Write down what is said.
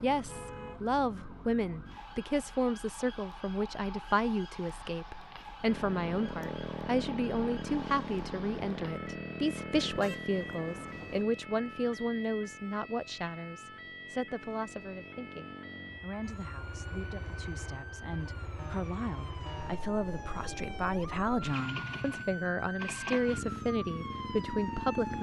Yes, love, women. The kiss forms the circle from which I defy you to escape. And for my own part, I should be only too happy to re-enter it. These fishwife vehicles, in which one feels one knows not what shadows, set the philosopher to thinking. I ran to the house, leaped up the 2 steps, and Carlyle, I fell over the prostrate body of Hallijohn. One's finger on a mysterious affinity between public